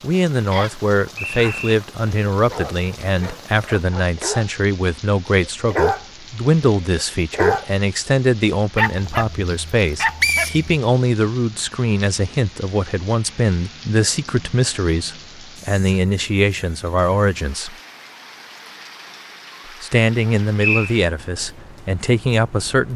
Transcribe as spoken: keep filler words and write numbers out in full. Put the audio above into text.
We in the north, where the faith lived uninterruptedly and after the ninth century with no great struggle, dwindled this feature and extended the open and popular space, keeping only the rude screen as a hint of what had once been the secret mysteries and the initiations of our origins. Standing in the middle of the edifice and taking up a certain